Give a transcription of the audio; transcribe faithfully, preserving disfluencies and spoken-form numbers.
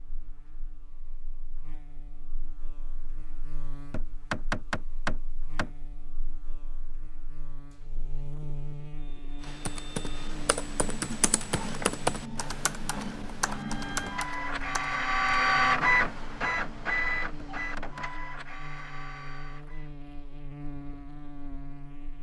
(no speech)